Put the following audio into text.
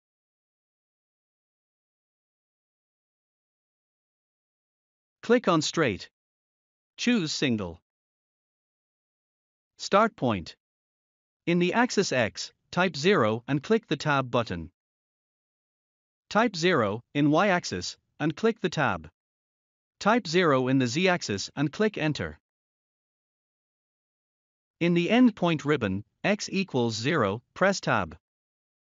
Click on Straight. Choose Single. Start point. In the axis X, type 0 and click the Tab button. Type 0 in Y-axis and click the Tab. Type 0 in the Z-axis and click Enter. In the endpoint ribbon, X equals 0, press Tab.